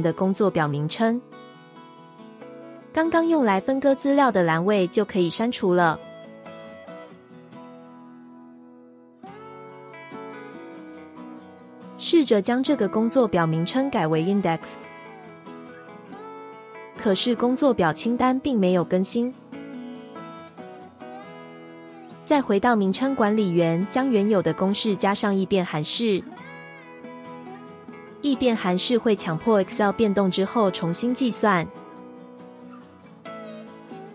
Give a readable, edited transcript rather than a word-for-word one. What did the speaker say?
的工作表名称。刚刚用来分割资料的栏位就可以删除了。试着将这个工作表名称改为 Index， 可是工作表清单并没有更新。再回到名称管理员，将原有的公式加上异变函式。异变函式会强迫 Excel 变动之后重新计算。